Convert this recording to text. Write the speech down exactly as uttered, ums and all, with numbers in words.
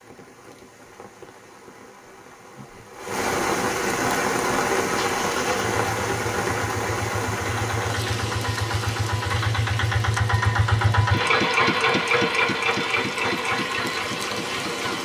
(no speech)